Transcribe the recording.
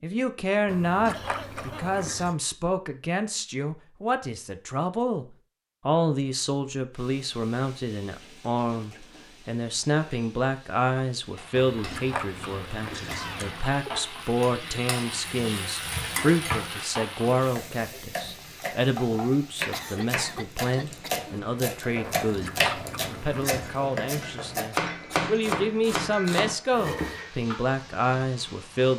If you care not, because some spoke against you, what is the trouble? All these soldier police were mounted and armed, and their snapping black eyes were filled with hatred for Apaches. Their packs bore tanned skins, fruit of the saguaro cactus, edible roots of the mescal plant, and other trade goods. The peddler called anxiously, "Will you give me some mescal?" Their black eyes were filled